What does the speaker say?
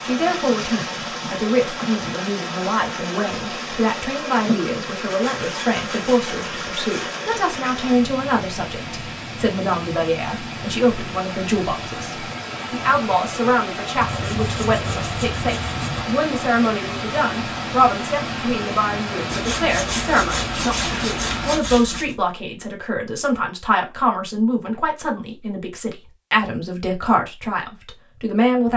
He therefore returned, at the risk possibly of losing her life in the way, to that train of ideas which her relentless strength had forced her to pursue. "Let us now turn to another subject," said Madame de Belliere, and she opened one of her jewel boxes. The outlaws surrounded the chapel in which the wedding was to take place. When the ceremony was begun, Robin stepped between the barred groups and declared that the ceremony should not begin. One of those street blockades had occurred that sometimes tie up commerce and movement quite suddenly in a big city. Atoms of Descartes triumphed. To the man without